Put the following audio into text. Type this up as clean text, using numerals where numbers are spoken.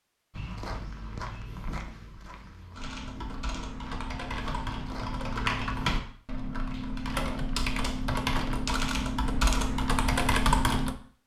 (no speech)